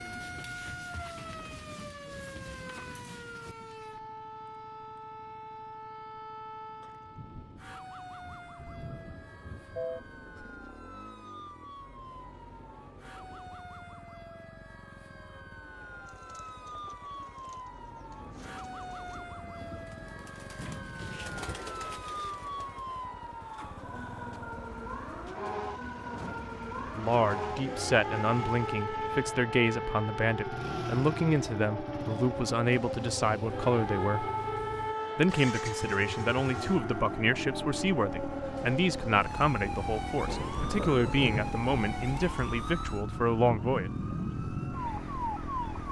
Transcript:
Large, deep-set, and unblinking, fixed their gaze upon the bandit, and looking into them, the Loop was unable to decide what color they were. Then came the consideration that only 2 of the Buccaneer ships were seaworthy, and these could not accommodate the whole force, particularly being at the moment indifferently victualled for a long voyage.